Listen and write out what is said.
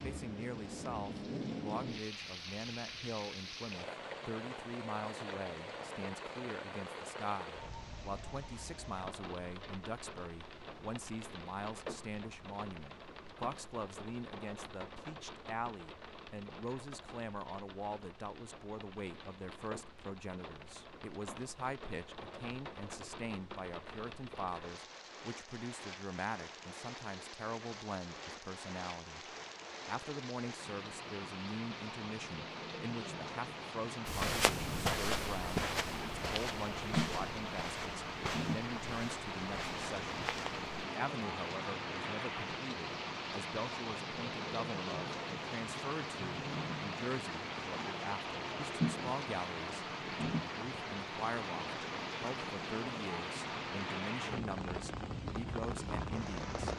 facing nearly south, the long ridge of Manomet Hill in Plymouth, 33 miles away, stands clear against the sky, while 26 miles away in Duxbury, one sees the Miles Standish Monument. Foxgloves lean against the pleached alley, and roses clamor on a wall that doubtless bore the weight of their first progenitors. It was this high pitch, attained and sustained by our Puritan fathers, which produced a dramatic and sometimes terrible blend of personality. After the morning service, there is a noon intermission, in which the half-frozen congregation stirs round, its cold luncheon brought in baskets, and then returns to the next session. The avenue, however, was never completed, as Belcher was appointed governor of and transferred to New Jersey shortly after. These two small galleries, the roof and the choir loft, held for 30 years, in diminishing numbers, Negroes and Indians.